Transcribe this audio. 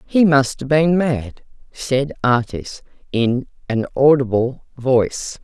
"He must have been mad," said Artis in an audible voice.